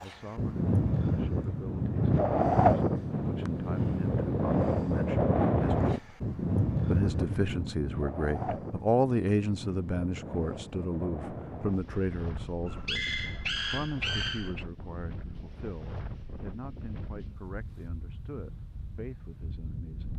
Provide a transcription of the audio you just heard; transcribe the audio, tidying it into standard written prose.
Summer, showed abilities to put some time into honorable mention history. But his deficiencies were great. All the agents of the banished court stood aloof from the traitor of Salisbury. The promise which he was required to fulfill had not been quite correctly understood. Faith with his enemies